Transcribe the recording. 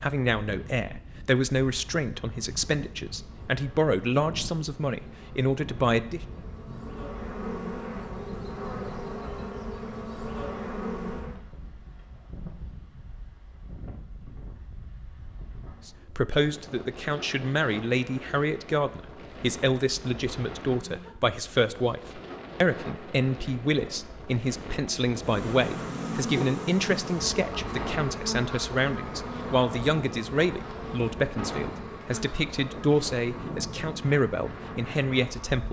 Having now no heir, there was no restraint on his expenditures, and he borrowed large sums of money in order to buy proposed that the Count should marry Lady Harriet Gardner, his eldest legitimate daughter by his first wife. American N.P. Willis, in his Pencilings by the Way, has given an interesting sketch of the Countess and her surroundings, while the younger Disraeli, Lord Beaconsfield, has depicted D'Orsay as Count Mirabel in Henrietta Temple.